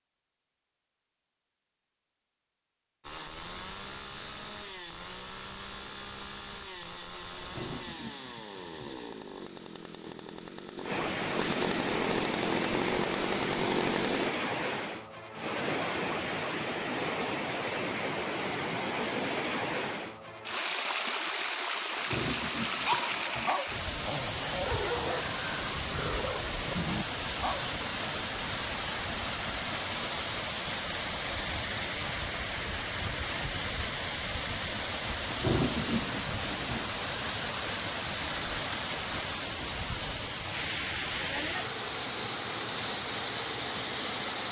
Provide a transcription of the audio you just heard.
(no speech)